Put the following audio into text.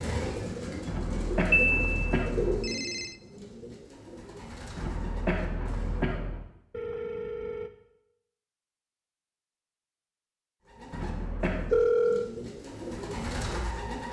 (no speech)